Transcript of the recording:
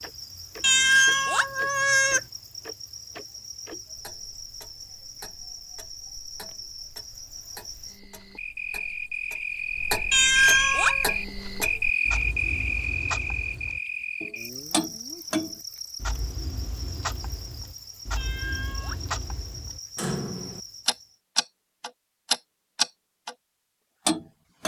(no speech)